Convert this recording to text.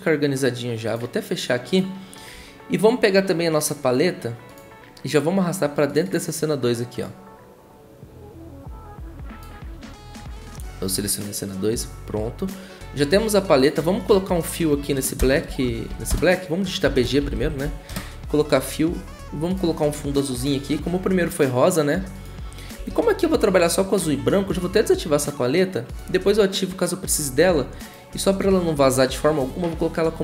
Fica organizadinho já. Vou até fechar aqui. E vamos pegar também a nossa paleta e já vamos arrastar para dentro dessa cena 2 aqui, ó. Eu selecionei a cena 2, pronto. Já temos a paleta, vamos colocar um fio aqui nesse black, vamos digitar PG primeiro, né? Colocar fio, vamos colocar um fundo azulzinho aqui, como o primeiro foi rosa, né? E como aqui eu vou trabalhar só com azul e branco, eu já vou até desativar essa paleta, depois eu ativo caso eu precise dela, e só para ela não vazar de forma alguma, eu vou colocar ela como